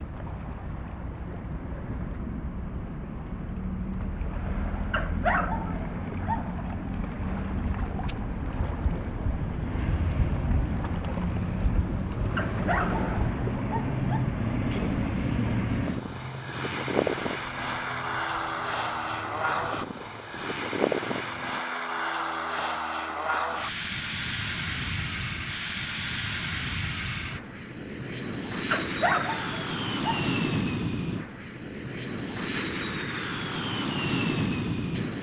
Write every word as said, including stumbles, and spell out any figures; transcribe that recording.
(no speech)